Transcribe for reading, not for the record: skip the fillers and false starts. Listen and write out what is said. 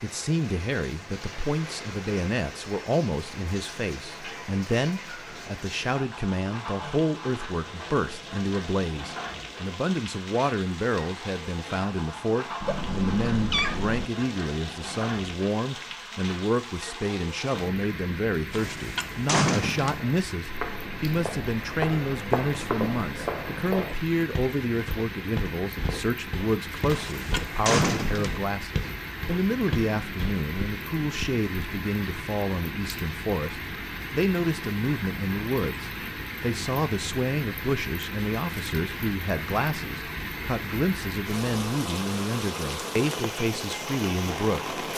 It seemed to Harry that the points of the bayonets were almost in his face, and then, at the shouted command, the whole earthwork burst into a blaze. An abundance of water in barrels had been found in the fort, and the men drank it eagerly as the sun was warm, and the work with spade and shovel made them very thirsty. Not a shot misses. He must have been training those gunners for months. The colonel peered over the earthwork at intervals and searched the woods closely with a powerful pair of glasses. In the middle of the afternoon, when the cool shade was beginning to fall on the eastern forest, they noticed a movement in the woods. They saw the swaying of bushes, and the officers, who had glasses, caught glimpses of the men moving in the undergrowth, bathed their faces freely in the brook.